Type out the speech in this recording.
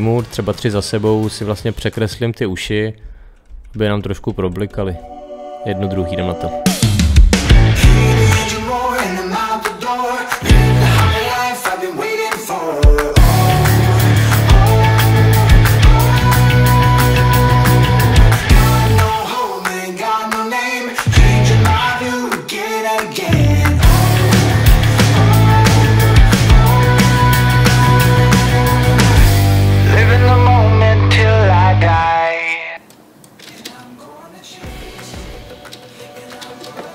Třeba 3 za sebou si vlastně překreslím ty uši, aby nám trošku problikaly. Jedno druhý, jdem na to.